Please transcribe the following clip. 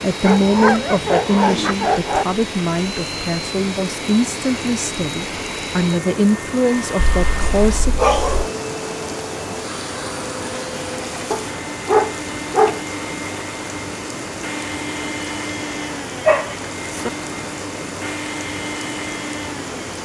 At the moment of recognition, the clouded mind of Catherine was instantly steady under the influence of that caustic